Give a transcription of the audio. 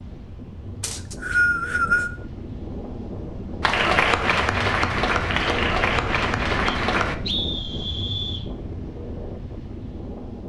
(no speech)